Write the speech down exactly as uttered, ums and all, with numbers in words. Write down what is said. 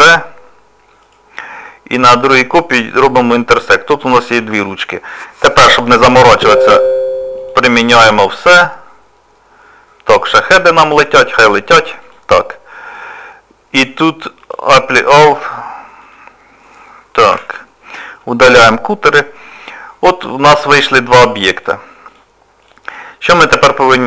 P. І на другій копії робимо інтерсект. Тут у нас є дві ручки. Тепер, щоб не заморочуватися, приміняємо все. Так, шахеди нам летять, хай летять. Так. І тут Apply All. Так. Удаляємо кутери. От у нас вийшли два об'єкти. Що ми тепер повинні